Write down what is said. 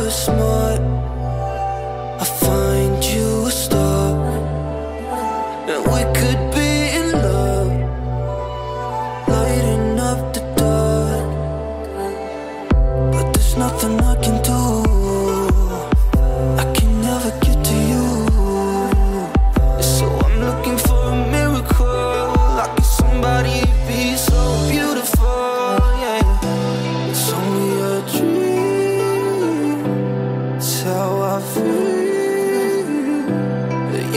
smart, I find you a star, and we could be in love, lighting up the dark. But there's nothing I can do, I can never get to you. So I'm looking for a miracle, like somebody be so beautiful, yeah. It's only a dream, it's how I feel.